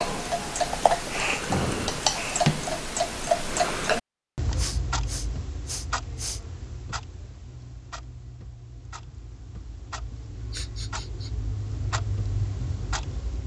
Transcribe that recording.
(no speech)